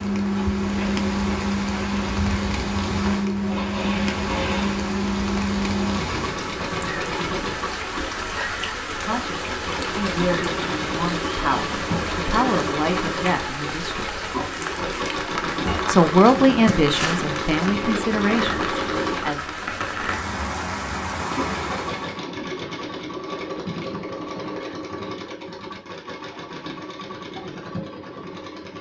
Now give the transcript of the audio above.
Consciousness is the ability to want power, the power of life or death in your district. So worldly ambitions and family considerations, as